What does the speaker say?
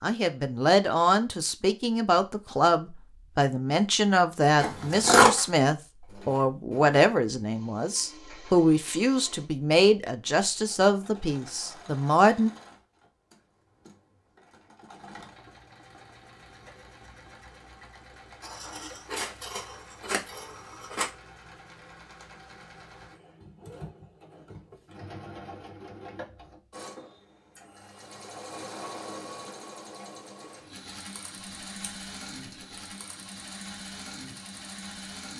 I have been led on to speaking about the club by the mention of that Mr. Smith, or whatever his name was, who refused to be made a justice of the peace. The modern...